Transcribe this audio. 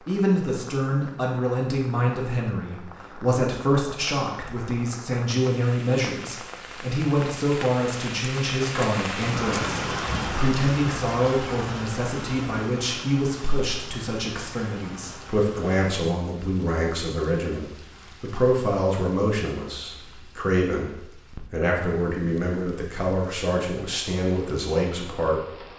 Even the stern, unrelenting mind of Henry was at first shocked with these sanguinary measures, and he went so far as to change his garb and dress, pretending sorrow for the necessity by which he was pushed to such extremities. Swift glance along the blue ranks of the regiment. The profiles were motionless, craven, and afterward he remembered that the color sergeant was standing with his legs apart,